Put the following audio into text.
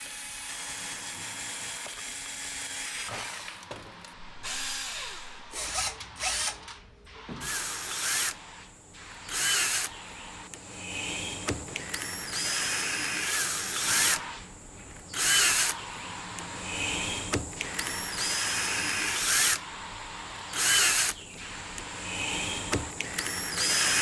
(no speech)